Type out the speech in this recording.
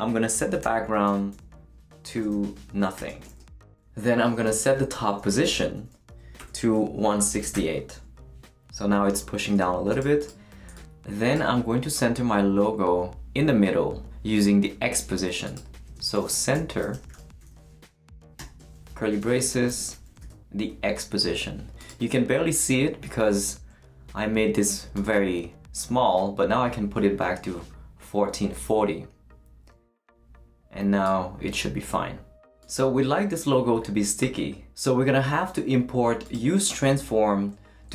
I'm gonna set the background to nothing. Then I'm gonna set the top position to 168. So now it's pushing down a little bit. Then I'm going to center my logo in the middle using the X position. So center, curly braces, the X position. You can barely see it because I made this very small, but now I can put it back to 1440. And now it should be fine. So we like this logo to be sticky, so we're gonna have to import Use Transform